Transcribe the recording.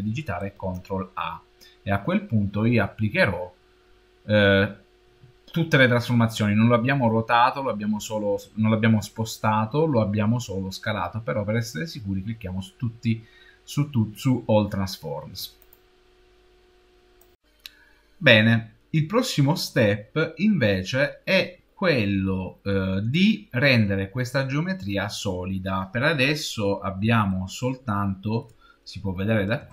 digitare CTRL-A e a quel punto io applicherò tutte le trasformazioni. Non lo abbiamo ruotato, non l'abbiamo spostato, lo abbiamo solo scalato, però per essere sicuri clicchiamo su All Transforms. Bene, il prossimo step invece è quello di rendere questa geometria solida. Per adesso abbiamo soltanto, si può vedere da